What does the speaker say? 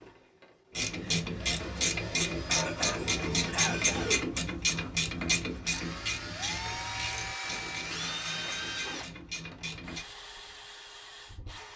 (no speech)